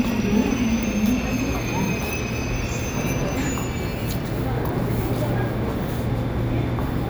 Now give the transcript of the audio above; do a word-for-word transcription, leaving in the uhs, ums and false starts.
(no speech)